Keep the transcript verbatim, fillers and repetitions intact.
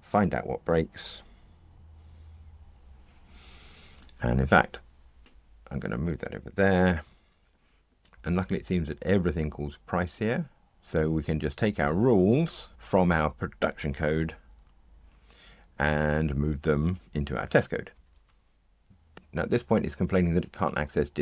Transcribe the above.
find out what breaks. And in fact, I'm going to move that over there. And luckily it seems that everything calls price here. So we can just take our rules from our production code and move them into our test code. Now at this point it's complaining that it can't access